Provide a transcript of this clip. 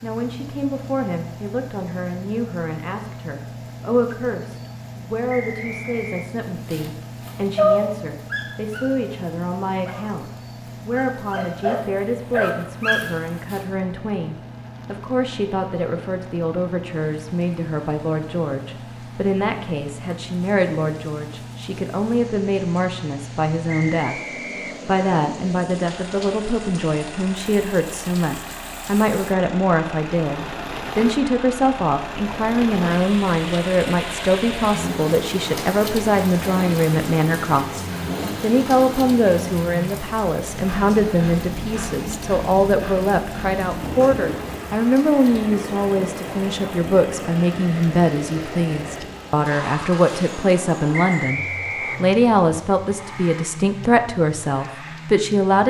Now when she came before him, he looked on her and knew her and asked her, O accursed, where are the 2 slaves I sent with thee? And she answered, They slew each other on my account. Whereupon the Jew bared his blade and smote her and cut her in twain. Of course she thought that it referred to the old overtures made to her by Lord George, but in that case, had she married Lord George, she could only have been made a marchioness by his own death. By that, and by the death of the little Popenjoy of whom she had heard so much, I might regret it more if I did. Then she took herself off, inquiring in her own mind whether it might still be possible that she should ever preside in the drawing-room at Manor Cross. Then he fell upon those who were in the palace, and pounded them into pieces, till all that were left cried out, Quarter! I remember when you used always to finish up your books by making him bed as you pleased, daughter, after what took place up in London. Lady Alice felt this to be a distinct threat to herself, but she allowed it